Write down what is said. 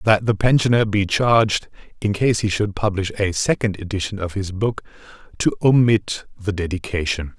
that the pensioner be charged, in case he should publish a second edition of his book, to omit the dedication.